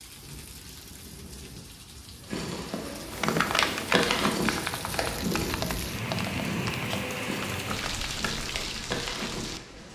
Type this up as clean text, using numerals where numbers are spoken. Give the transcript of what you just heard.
(no speech)